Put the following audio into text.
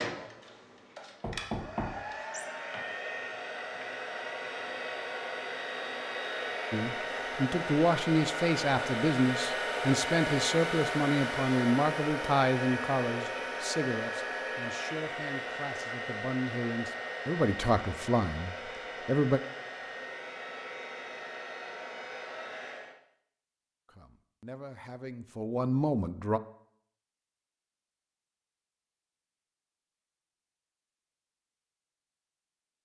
He took to washing his face after business and spent his surplus money upon remarkable ties and collars, cigarettes, and shorthand classes at the Bunny Hill Institute. Everybody talked of flying. Everybody... Never having for one moment dropped.